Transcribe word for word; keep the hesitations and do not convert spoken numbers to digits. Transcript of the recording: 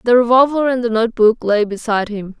The revolver and the notebook lay beside him.